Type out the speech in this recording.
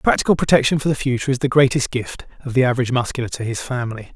Practical protection for the future is the greatest gift of the average muscular to his family.